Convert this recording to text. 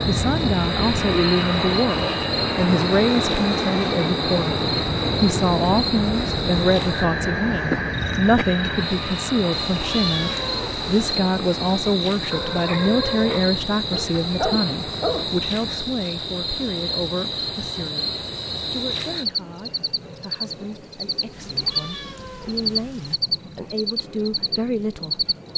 The sun god also illumined the world, and his rays penetrated every corner. He saw all things and read the thoughts of men. Nothing could be concealed from Shamash. This god was also worshipped by the military aristocracy of Mitanni, which held sway for a period over Assyria. She worked very hard, her husband an excellent one, being lame and able to do very little.